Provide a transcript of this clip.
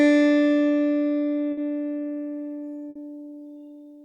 (no speech)